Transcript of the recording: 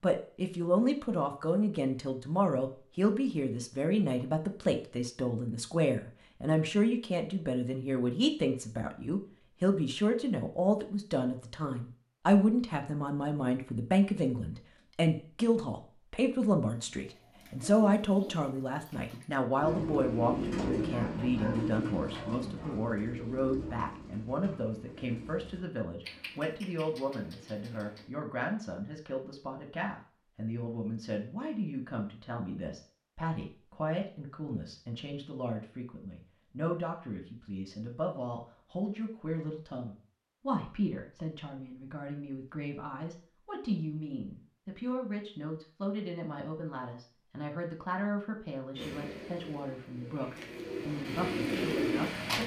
But if you'll only put off going again till tomorrow, he'll be here this very night about the plate they stole in the square, and I'm sure you can't do better than hear what he thinks about you. He'll be sure to know all that was done at the time. I wouldn't have them on my mind for the Bank of England, and Guildhall, paved with Lombard Street. And so I told Charlie last night. Now, while the boy walked to the camp leading the dun horse, most of the warriors rode back, and one of those that came first to the village went to the old woman and said to her, "Your grandson has killed the spotted calf." And the old woman said, "Why do you come to tell me this?" "Patty, quiet and coolness, and change the lard frequently. No doctor, if you please, and above all, hold your queer little tongue." "Why, Peter," said Charmian, regarding me with grave eyes, "what do you mean?" The pure, rich notes floated in at my open lattice, and I heard the clatter of her pail as she went to fetch water from the brook, and the bucket was enough